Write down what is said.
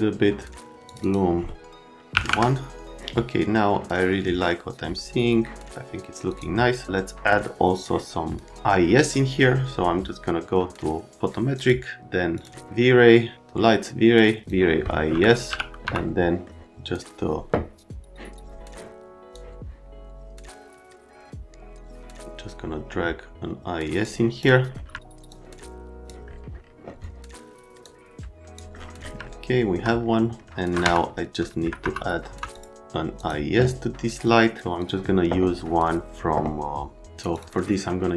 a bit bloom one. Okay, now I really like what I'm seeing. I think it's looking nice. Let's add also some IES in here. So I'm just gonna go to photometric, then V-Ray, to lights, V-Ray, V-Ray IES, and then just to gonna drag an IES in here. Okay, we have one, and now I just need to add an IES to this light. So I'm just gonna use one from so for this I'm gonna